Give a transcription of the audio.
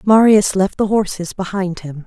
Marius left the horses behind him.